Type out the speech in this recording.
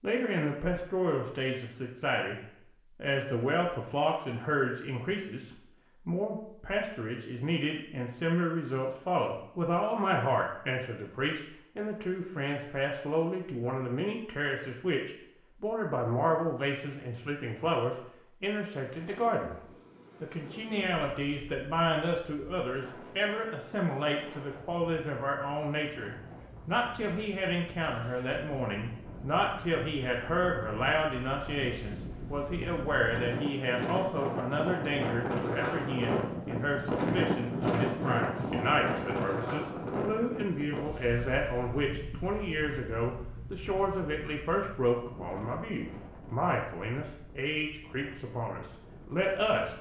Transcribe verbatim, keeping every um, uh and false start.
Later in the pastoral stage of society, as the wealth of flocks and herds increases, more pasturage is needed and similar results follow. "With all my heart," answered the priest, and the two friends passed slowly to one of the many terraces which, bordered by marble vases and sleeping flowers, intersected the garden. The congenialities that bind us to others ever assimilate to the qualities of our own nature. Not till he had encountered her that morning, not till he had heard her loud denunciations, was he aware that he had also another danger to apprehend in her suspicion of his crime. A night, said Mirvisus, blue and beautiful as that on which, twenty years ago, the shores of Italy first broke upon my view. My Philemus, age creeps upon us. Let us,